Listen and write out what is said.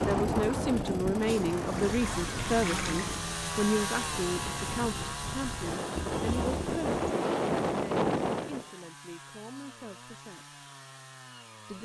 There was no symptom remaining of the recent services when he was acting as the Count's champion, and he was perfectly insolently calm and self-possessed.